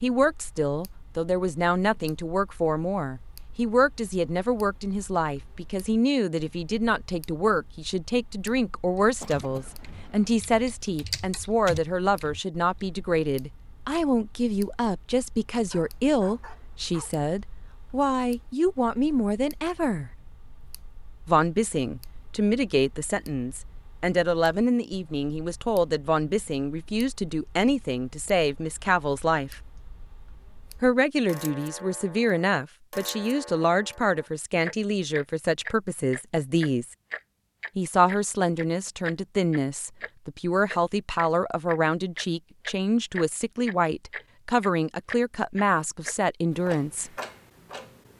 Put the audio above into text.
He worked still, though there was now nothing to work for more. He worked as he had never worked in his life, because he knew that if he did not take to work, he should take to drink or worse devils. And he set his teeth and swore that her lover should not be degraded. "I won't give you up just because you're ill," she said. "Why, you want me more than ever." Von Bissing, to mitigate the sentence, and at 11 in the evening he was told that von Bissing refused to do anything to save Miss Cavell's life. Her regular duties were severe enough, but she used a large part of her scanty leisure for such purposes as these. He saw her slenderness turn to thinness, the pure, healthy pallor of her rounded cheek change to a sickly white, covering a clear-cut mask of set endurance.